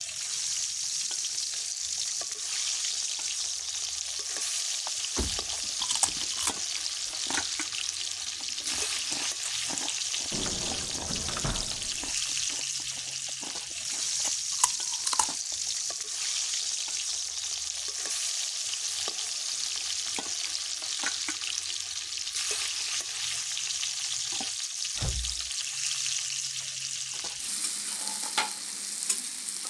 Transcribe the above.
(no speech)